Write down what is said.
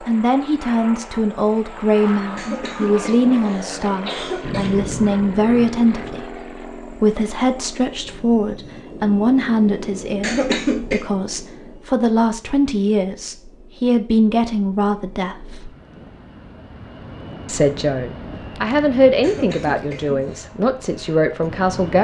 And then he turned to an old grey man who was leaning on his staff and listening very attentively, with his head stretched forward and one hand at his ear, because, for the last 20 years, he had been getting rather deaf. Said Joan, "I haven't heard anything about your doings, not since you wrote from Castle Gareth.